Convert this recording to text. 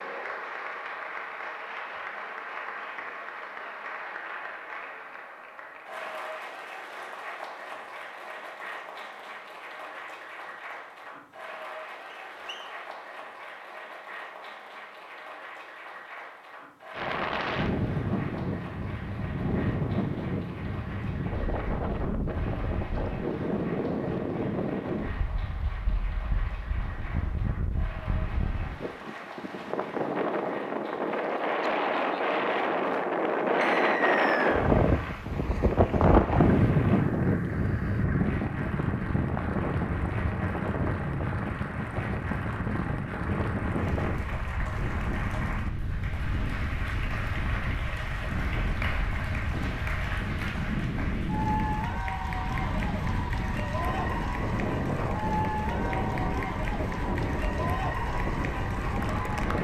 (no speech)